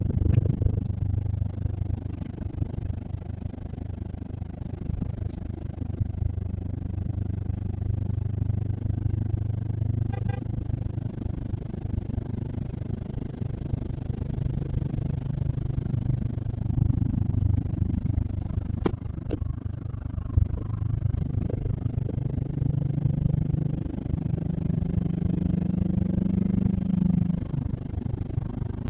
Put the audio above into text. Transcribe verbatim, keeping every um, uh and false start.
(no speech)